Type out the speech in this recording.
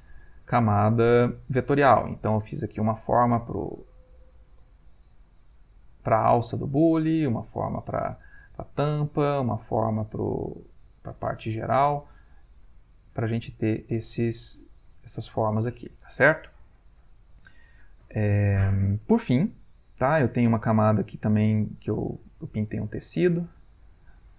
camada vetorial. Então eu fiz aqui uma forma para a alça do bule, uma forma para a tampa, uma forma para a parte geral, para a gente ter essas formas aqui, tá certo? Por fim, tá? Eu tenho uma camada aqui também que eu pintei um tecido.